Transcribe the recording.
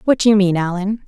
What do you mean, Alan?